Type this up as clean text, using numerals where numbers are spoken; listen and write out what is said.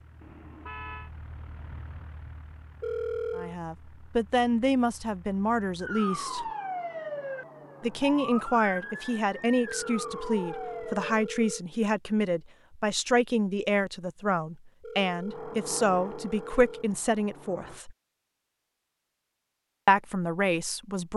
I have. But then they must have been martyrs at least. The king inquired if he had any excuse to plead for the high treason he had committed by striking the heir to the throne, and, if so, to be quick in setting it forth. Back from the race was